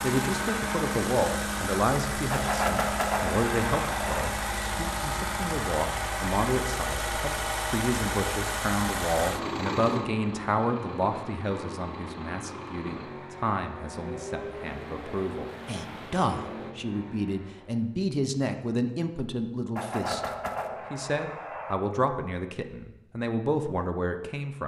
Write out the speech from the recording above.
They would whisper at the foot of the wall, and the lies if you had listened, nor did they help the quarrel. Steep and shifting the walk, a moderate size, up trees and bushes crowned the wall, and above again towered the lofty houses on whose massive beauty time has only set a hand of approval. "And die," she repeated, and beat his neck with an impotent little fist. He said, "I will drop it near the kitten, and they will both wonder where it came from."